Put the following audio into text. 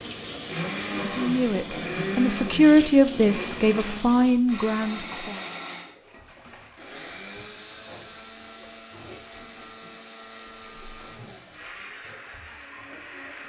He knew it, and the security of this gave a fine, grand quiet.